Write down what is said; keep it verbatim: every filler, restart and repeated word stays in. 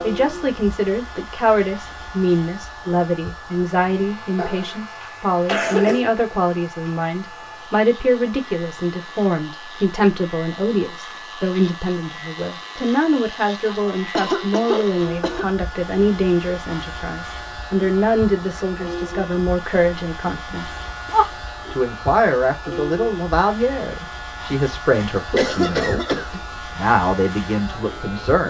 They justly considered that cowardice, meanness, levity, anxiety, impatience, folly, and many other qualities of the mind might appear ridiculous and deformed, contemptible and odious, though independent of her will. To none would Hasdrubal entrust more willingly the conduct of any dangerous enterprise. Under none did the soldiers discover more courage and confidence. Ah, to inquire after the little La Valliere. She has sprained her foot, you know. Now they begin to look concerned.